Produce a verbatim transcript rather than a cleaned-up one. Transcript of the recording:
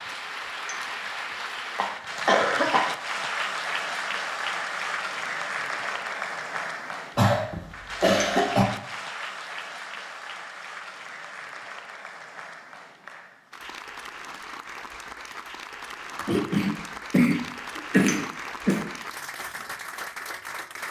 (no speech)